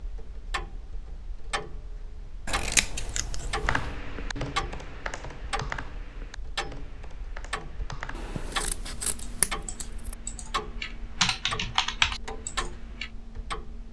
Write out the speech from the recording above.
(no speech)